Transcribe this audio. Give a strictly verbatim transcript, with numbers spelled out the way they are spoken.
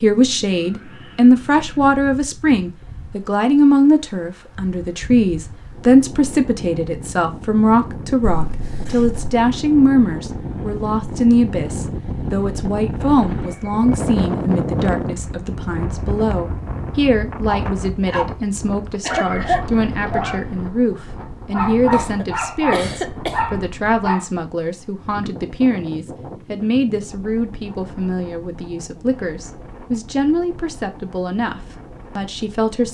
Here was shade, and the fresh water of a spring that, gliding among the turf under the trees, thence precipitated itself from rock to rock till its dashing murmurs were lost in the abyss, though its white foam was long seen amid the darkness of the pines below. Here light was admitted, and smoke discharged through an aperture in the roof, and here the scent of spirits, for the traveling smugglers who haunted the Pyrenees had made this rude people familiar with the use of liquors, was generally perceptible enough, but she felt herself